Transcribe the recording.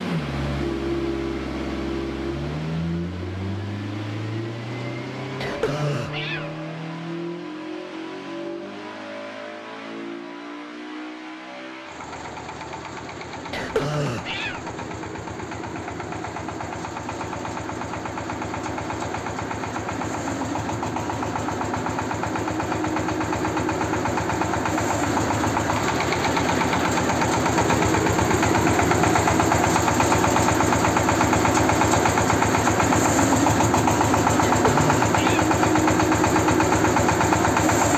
(no speech)